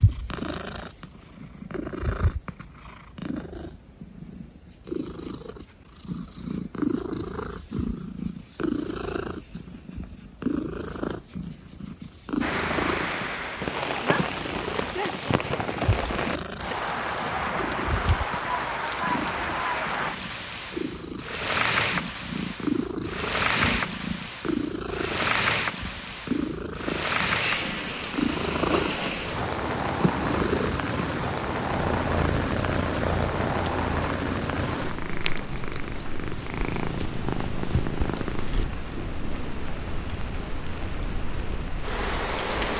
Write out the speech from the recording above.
(no speech)